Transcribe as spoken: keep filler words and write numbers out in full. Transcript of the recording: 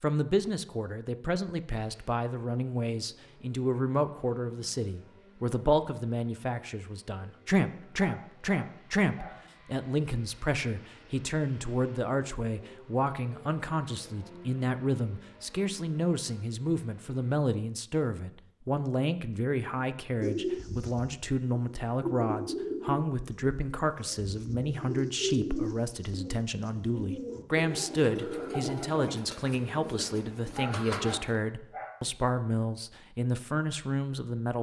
From the business quarter, they presently passed by the running ways into a remote quarter of the city, where the bulk of the manufactures was done. Tramp, tramp, tramp, tramp. At Lincoln's pressure, he turned toward the archway, walking unconsciously in that rhythm, scarcely noticing his movement for the melody and stir of it. One lank and very high carriage with longitudinal metallic rods, hung with the dripping carcasses of many hundred sheep, arrested his attention unduly. Graham stood, his intelligence clinging helplessly to the thing he had just heard. Spar mills, in the furnace rooms of the metal